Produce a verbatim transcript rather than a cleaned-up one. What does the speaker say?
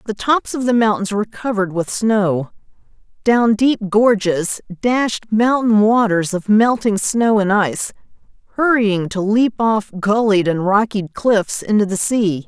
The tops of the mountains were covered with snow. Down deep gorges dashed mountain waters of melting snow and ice, hurrying to leap off gullied and rocky cliffs into the sea.